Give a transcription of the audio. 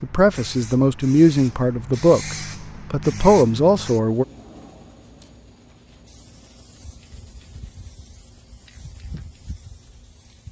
The preface is the most amusing part of the book, but the poems also are